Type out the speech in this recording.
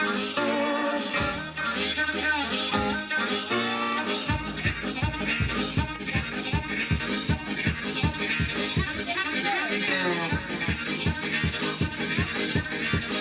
(no speech)